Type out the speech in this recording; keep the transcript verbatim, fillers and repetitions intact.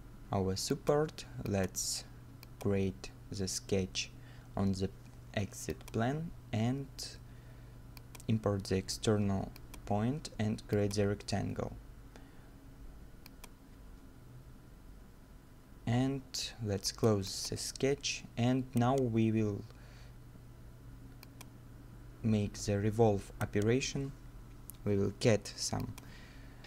our support. Let's create the sketch on the exit plane and import the external point and create the rectangle. And let's close the sketch, and now we will make the revolve operation. We will get some